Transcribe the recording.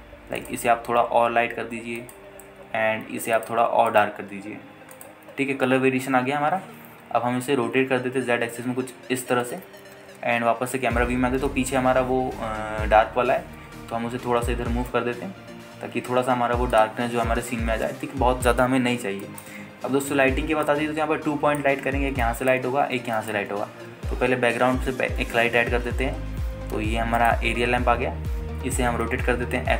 Like इसे आप थोड़ा और लाइट कर दीजिए एंड इसे आप थोड़ा और डार्क कर दीजिए। ठीक है, कलर वेरिएशन आ गया हमारा। अब हम इसे रोटेट कर देते जेड एक्सिस में कुछ इस तरह से एंड वापस से कैमरा व्यू में आते तो पीछे हमारा वो डार्क वाला है, तो हम उसे थोड़ा सा इधर मूव कर देते हैं ताकि थोड़ा सा हमारा वो डार्कनेस जो हमारे सीन में आ जाए। ठीक, बहुत ज़्यादा हमें नहीं चाहिए। अब दोस्तों लाइटिंग की बता दी तो यहाँ पर 2 पॉइंट लाइट करेंगे, एक यहाँ से लाइट होगा, एक यहाँ से लाइट होगा। तो पहले बैकग्राउंड से एक लाइट ऐड कर देते हैं। तो ये हमारा एरियल लैंप आ गया, इसे हम रोटेट कर देते हैं